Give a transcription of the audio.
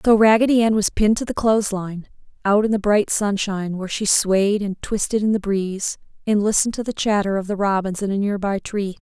Though Raggedy Ann was pinned to the clothesline, out in the bright sunshine where she swayed and twisted in the breeze and listened to the chatter of the robins in a nearby tree,